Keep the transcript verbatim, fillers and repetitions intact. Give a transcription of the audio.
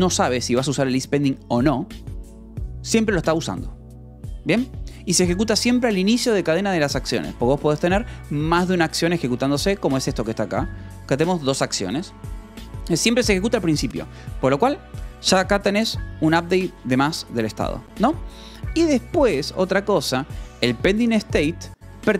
no sabe si vas a usar el isPending o no, siempre lo está usando. ¿Bien? Y se ejecuta siempre al inicio de cadena de las acciones, porque vos podés tener más de una acción ejecutándose, como es esto que está acá. Acá tenemos dos acciones. Siempre se ejecuta al principio, por lo cual ya acá tenés un update de más del estado, ¿no? Y después, otra cosa, el pending state